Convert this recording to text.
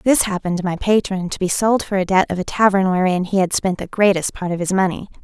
This happened to my patron to be sold for a debt of a tavern wherein he had spent the greatest part of his money.